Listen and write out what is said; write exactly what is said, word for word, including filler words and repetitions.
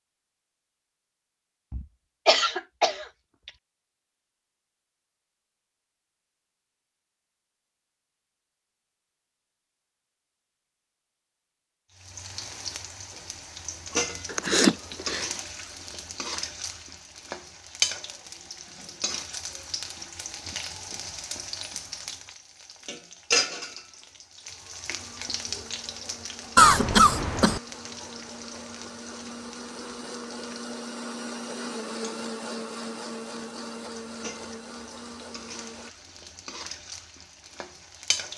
(no speech)